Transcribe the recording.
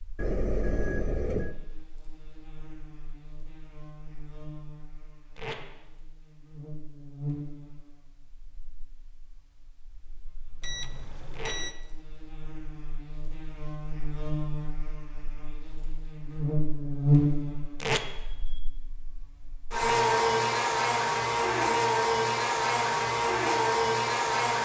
(no speech)